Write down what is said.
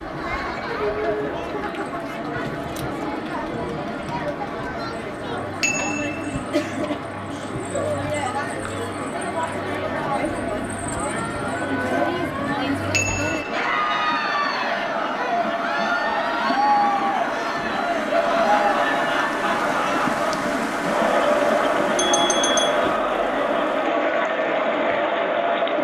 (no speech)